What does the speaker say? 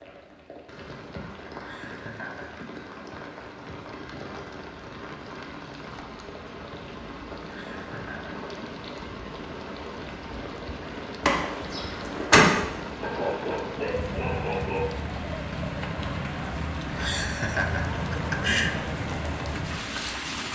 (no speech)